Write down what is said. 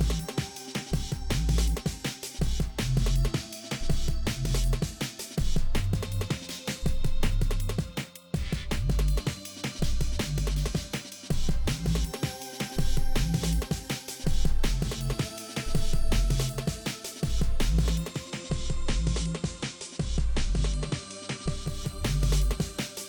(no speech)